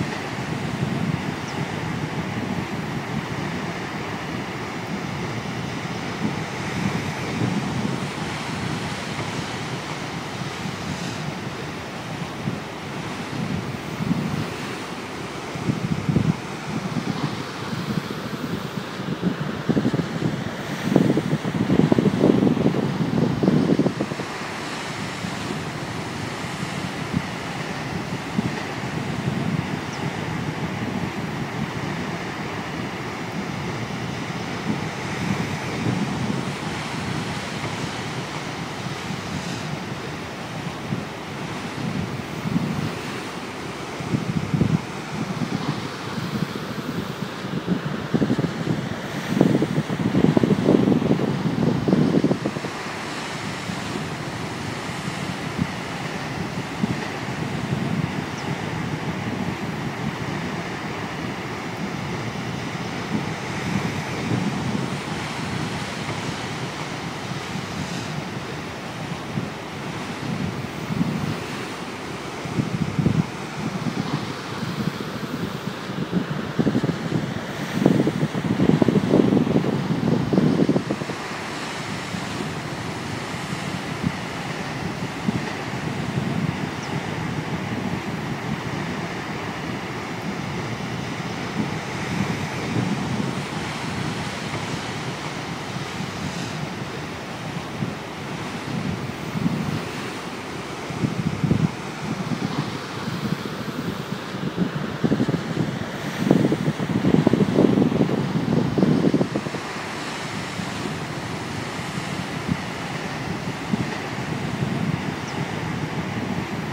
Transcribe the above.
(no speech)